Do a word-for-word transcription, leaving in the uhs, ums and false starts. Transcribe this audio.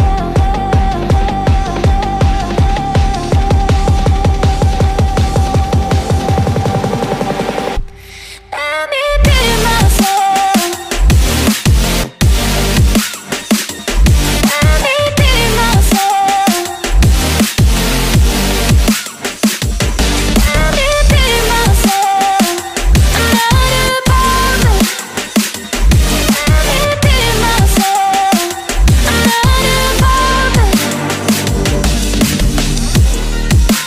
(no speech)